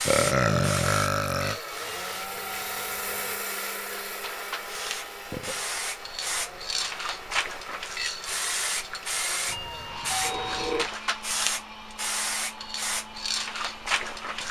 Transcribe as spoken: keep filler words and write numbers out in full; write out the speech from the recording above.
(no speech)